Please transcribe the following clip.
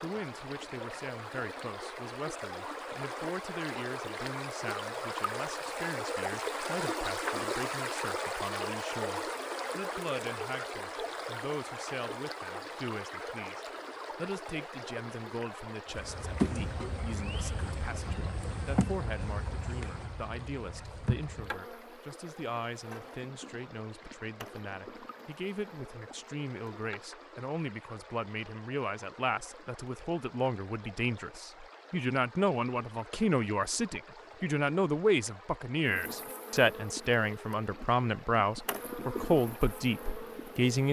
The wind to which they were sailing very close was westerly, and it bore to their ears a booming sound which in less experienced ears might have passed for the breaking of surf upon a lee shore. Let Blood and Hagthorpe, and those who sailed with them, do as they pleased. Let us take the gems and gold from the chests at the lee, using the secret passageway. That forehead marked the dreamer, the idealist, the introvert, just as the eyes and the thin, straight nose betrayed the fanatic. He gave it with an extreme ill grace, and only because Blood made him realize at last that to withhold it longer would be dangerous. You do not know on what volcano you are sitting. You do not know the ways of buccaneers. Set and staring from under prominent brows, were cold but deep, gazing